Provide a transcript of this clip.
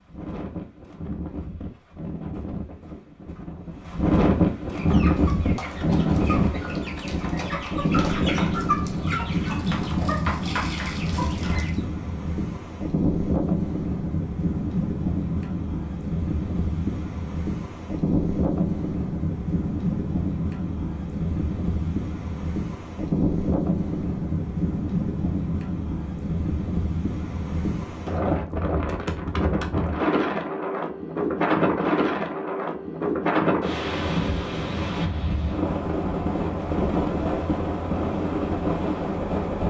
(no speech)